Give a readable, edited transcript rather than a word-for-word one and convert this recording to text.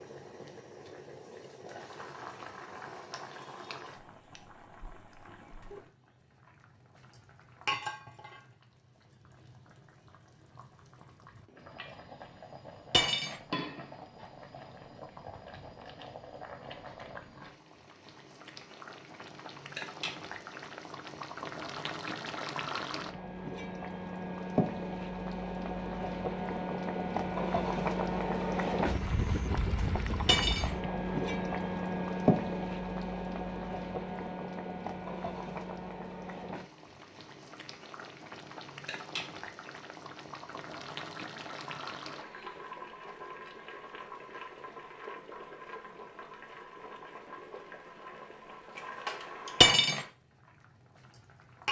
(no speech)